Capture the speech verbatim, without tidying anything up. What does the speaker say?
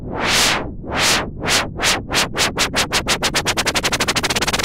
(no speech)